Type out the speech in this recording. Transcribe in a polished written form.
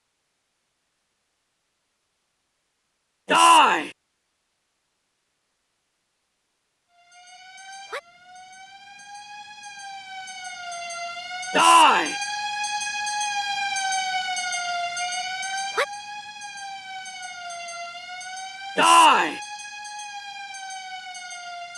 Die! What? Die! What? Die!